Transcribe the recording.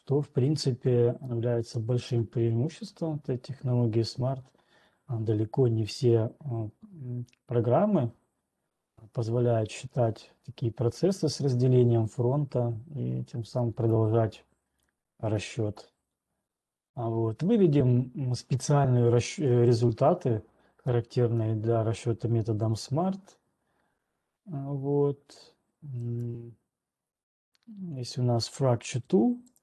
что, в принципе, является большим преимуществом этой технологии Smart. Далеко не все программы позволяют считать такие процессы с разделением фронта и тем самым продолжать расчет. Мы видим специальные результаты, характерные для расчета методом Smart. Если у нас fracture 2,